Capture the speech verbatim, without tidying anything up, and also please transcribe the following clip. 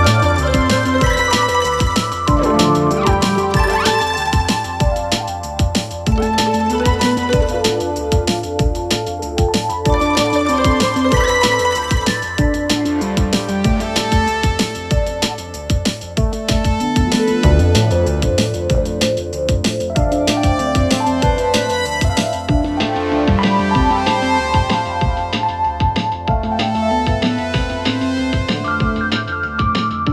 (no speech)